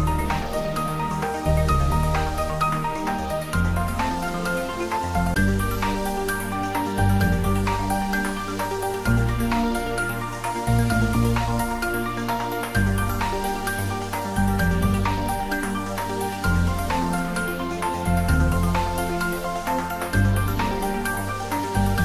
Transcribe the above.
(no speech)